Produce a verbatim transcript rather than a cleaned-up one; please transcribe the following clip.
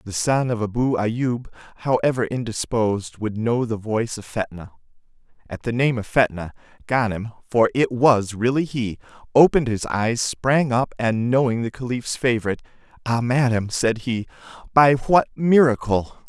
The son of Abu Ayyub, however indisposed, would know the voice of Fetnah. At the name of Fetnah, Ghanem, for it was really he, opened his eyes, sprang up, and knowing the Caliph's favorite, "Ah, madam," said he, "by what miracle